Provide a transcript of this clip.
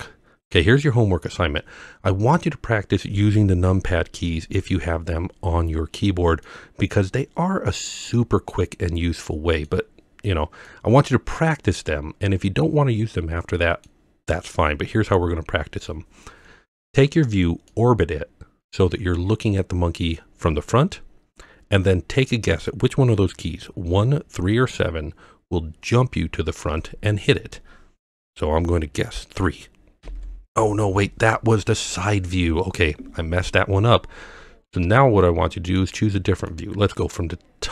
work. Okay, here's your homework assignment. I want you to practice using the numpad keys if you have them on your keyboard, because they are a super quick and useful way. But, you know, I want you to practice them. And if you don't want to use them after that, that's fine. But here's how we're going to practice them. Take your view, orbit it so that you're looking at the monkey from the front, and then take a guess at which one of those keys, 1, 3, or 7, will jump you to the front and hit it. So I'm going to guess 3. Oh no, wait, that was the side view. Okay, I messed that one up. So now what I want you to do is choose a different view. Let's go from the